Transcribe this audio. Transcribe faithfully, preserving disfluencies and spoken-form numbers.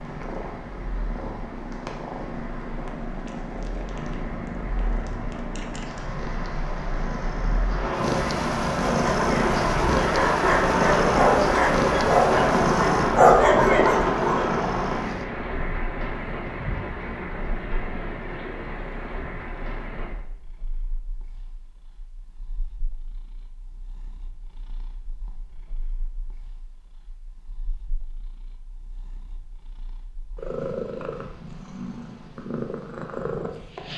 (no speech)